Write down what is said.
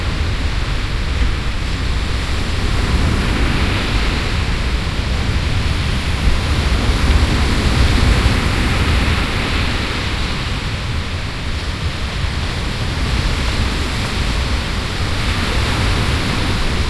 (no speech)